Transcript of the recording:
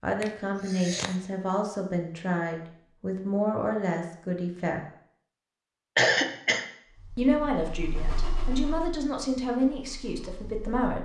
Other combinations have also been tried with more or less good effect. You know I love Juliet, and your mother does not seem to have any excuse to forbid the marriage.